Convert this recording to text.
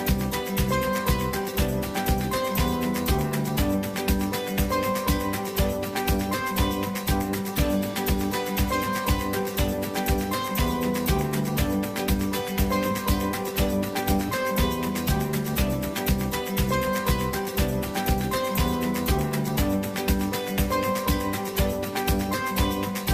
(no speech)